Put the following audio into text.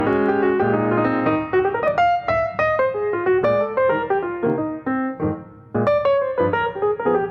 (no speech)